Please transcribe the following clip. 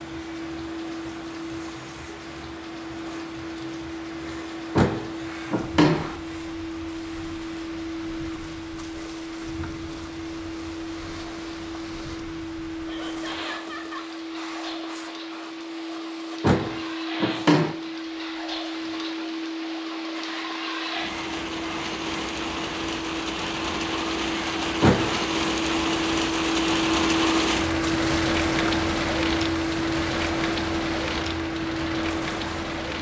(no speech)